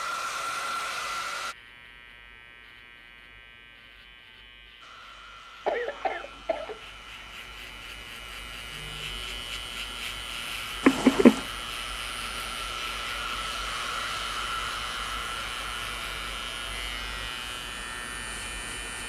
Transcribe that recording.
(no speech)